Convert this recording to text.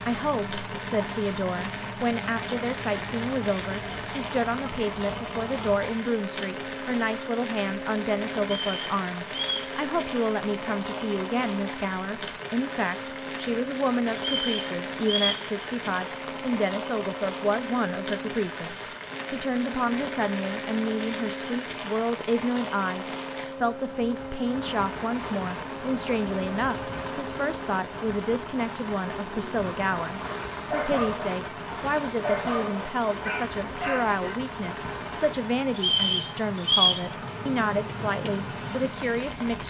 "I hope," said Theodora, when, after their sightseeing was over, she stood on the pavement before the door in Broome Street, her nice little hand on Denis Oglethorpe's arm, "I hope you will let me come to see you again, Miss Gower." In fact, she was a woman of caprices, even at 65, and Denis Oglethorpe was one of her caprices. He turned upon her suddenly, and meeting her sweet, world-ignorant eyes, felt the faint pain-shock once more, and strangely enough, his first thought was a disconnected one of Priscilla Gower. For pity's sake, why was it that he was impelled to such a puerile weakness, such a vanity, as he sternly called it? He nodded slightly, with a curious mixture